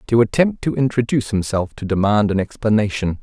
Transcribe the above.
to attempt to introduce himself to demand an explanation.